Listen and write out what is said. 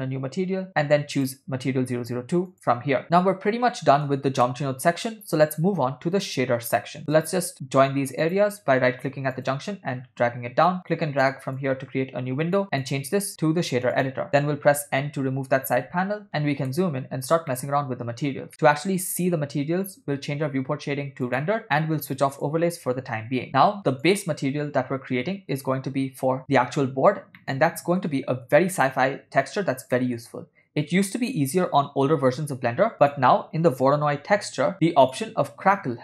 a new material and then choose material 002 from here. Now we're pretty much done with the geometry node section. So let's move on to the shader section. So let's just join these areas by right clicking at the junction and dragging it down. Click and drag from here to create a new window and change this to the shader editor. Then we'll press N to remove that side panel and we can zoom in and start messing around with the materials. To actually see the materials, we'll change our viewport shading to render and we'll switch off overlays for the time being. Now the base material that we're creating is going to be for the actual board, and that's going to be a very sci-fi texture that's very useful. It used to be easier on older versions of Blender, but now in the Voronoi texture, the option of crackle